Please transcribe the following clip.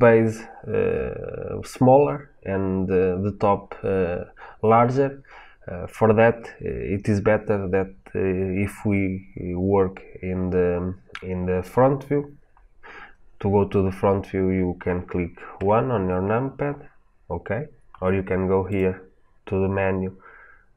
base smaller and the top larger. For that, it is better that if we work in the front view. To go to the front view, you can click 1 on your numpad, okay, or you can go here to the menu